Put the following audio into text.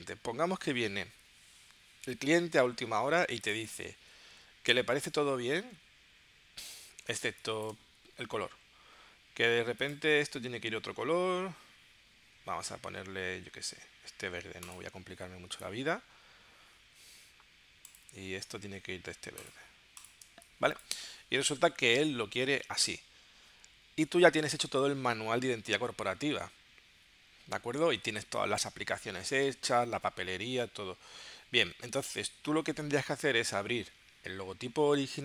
Pongamos que viene el cliente a última hora y te dice que le parece todo bien, excepto el color. Que de repente esto tiene que ir otro color. Vamos a ponerle, yo qué sé, este verde, no voy a complicarme mucho la vida. Y esto tiene que ir de este verde. ¿Vale? Y resulta que él lo quiere así. Y tú ya tienes hecho todo el manual de identidad corporativa. ¿De acuerdo? Y tienes todas las aplicaciones hechas, la papelería, todo. Bien, entonces tú lo que tendrías que hacer es abrir el logotipo original